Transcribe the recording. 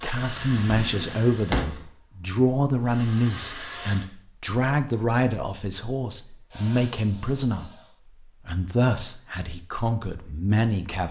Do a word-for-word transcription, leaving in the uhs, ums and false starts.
casting meshes over them, draw the running noose, and drag the rider off his horse, and make him prisoner. And thus had he conquered many cavalry.